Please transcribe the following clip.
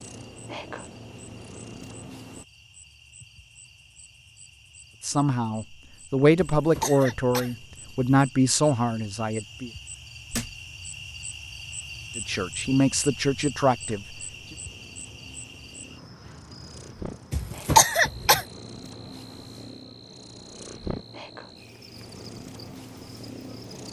Ecco. Somehow, the way to public oratory would not be so hard as I had feared. The church. He makes the church attractive.